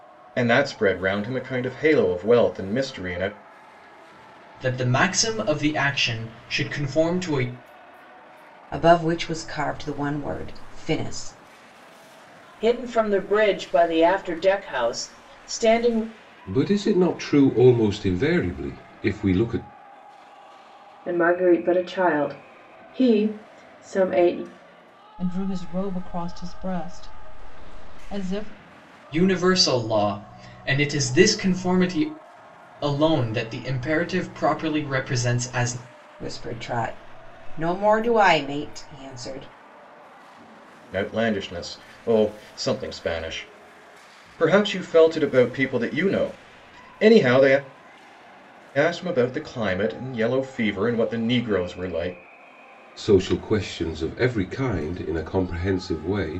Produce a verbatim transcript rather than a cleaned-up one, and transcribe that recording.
and that spread round him a kind of halo of wealth and mystery in it. That the maxim of the action should conform to a... above which was carved the one word, finis. Hidden from the bridge by the after-deck house, standing... But is it not true almost invariably, if we look at... And Marguerite but a child, he, some eight... and drew his robe across his breast, as if... Universal law, and it is this conformity alone that the imperative properly represents as... whispered Trot. No more do I, mate, he answered. Outlandishness. Oh, something Spanish. Perhaps you felt it about people that you know. Anyhow, they asked him about the climate and yellow fever and what the Negroes were like. Social questions of every kind in a comprehensive way.